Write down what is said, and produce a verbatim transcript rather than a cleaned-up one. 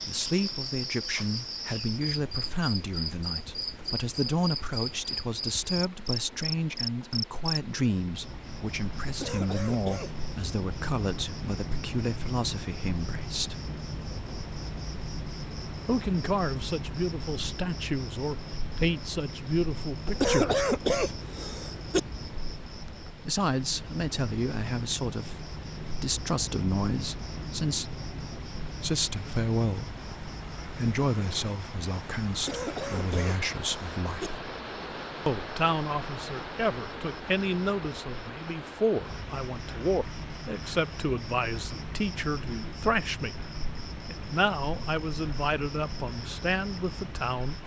The sleep of the Egyptian had been usually profound during the night, but as the dawn approached it was disturbed by strange and unquiet dreams, which impressed him the more as they were coloured by the peculiar philosophy he embraced. Who can carve such beautiful statues or paint such beautiful pictures? Besides, I may tell you, I have a sort of distrust of noise, since... Sister, farewell. Enjoy thyself as thou canst over the ashes of life. No town officer ever took any notice of me before I went to war, except to advise the teacher to thrash me. And now I was invited up on the stand with the town